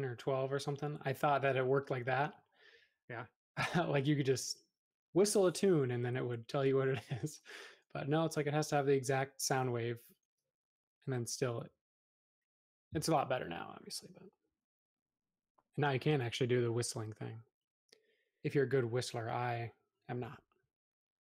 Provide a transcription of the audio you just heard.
or 12 or something. I thought that it worked like that. Yeah. Like you could just whistle a tune and then it would tell you what it is. But no, it's like it has to have the exact sound wave, and then still it's a lot better now, obviously. But now you can actually do the whistling thing if you're a good whistler. I am not.